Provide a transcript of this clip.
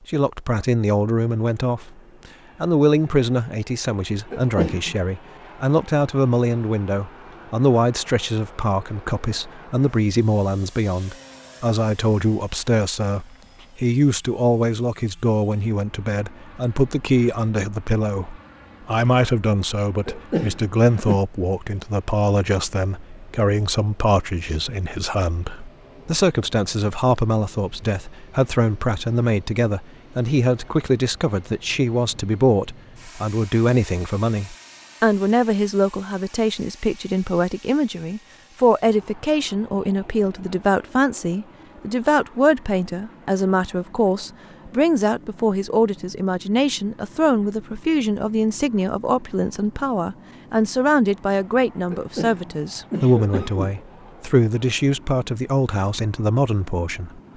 She locked Pratt in the old room and went off, and the willing prisoner ate his sandwiches and drank his sherry, and looked out of a mullioned window on the wide stretches of park and coppice and the breezy moorlands beyond. "As I told you upstairs, sir, he used to always lock his door when he went to bed and put the key under the pillow. I might have done so, but Mr. Glenthorpe walked into the parlour just then, carrying some partridges in his hand." The circumstances of Harper Malathorpe's death had thrown Pratt and the maid together, and he had quickly discovered that she was to be bought, and would do anything for money. And whenever his local habitation is pictured in poetic imagery, for edification or in appeal to the devout fancy, the devout word-painter, as a matter of course, brings out before his auditor's imagination a throne with a profusion of the insignia of opulence and power, and surrounded by a great number of servitors. The woman went away, through the disused part of the old house into the modern portion,